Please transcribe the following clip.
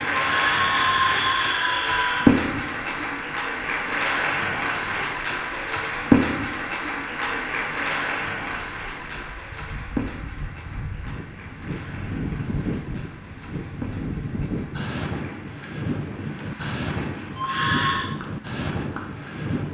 (no speech)